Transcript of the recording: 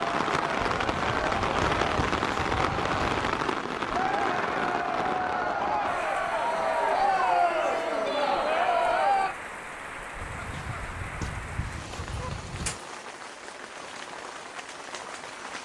(no speech)